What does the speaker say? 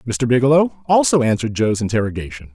Mr. Bigelow also answered Joe's interrogation.